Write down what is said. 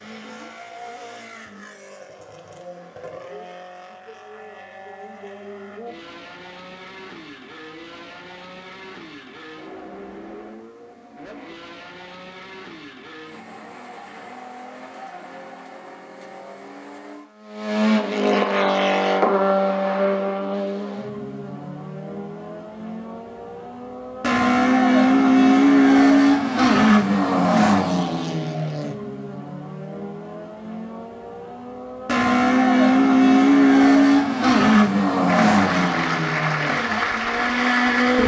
(no speech)